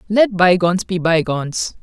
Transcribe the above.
Let bygones be bygones.